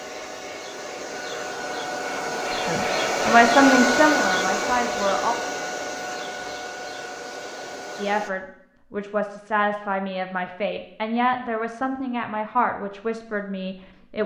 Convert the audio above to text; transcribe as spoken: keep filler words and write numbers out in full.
By something similar, my sides were all the effort which was to satisfy me of my fate, and yet there was something at my heart which whispered me